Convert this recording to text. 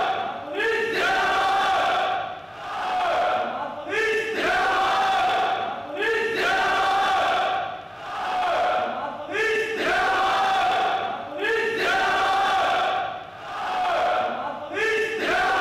(no speech)